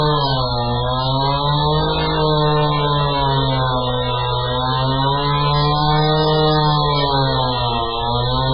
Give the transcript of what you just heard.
(no speech)